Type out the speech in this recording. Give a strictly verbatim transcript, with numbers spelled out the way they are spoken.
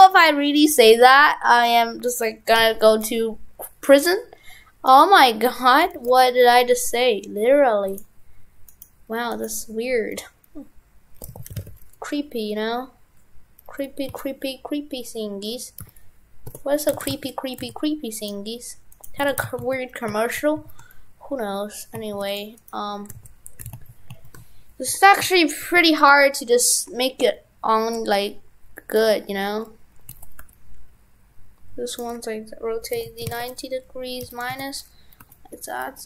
If I really say that, I am just like gonna go to prison. Oh my god, what did I just say? Literally. Wow, that's weird. Creepy, you know? Creepy, creepy, creepy thingies. What's a creepy, creepy, creepy thingies? Had a weird commercial? Who knows? Anyway, um, this is actually pretty hard to just make it on like good, you know? This one's like rotate the ninety degrees minus. It's that.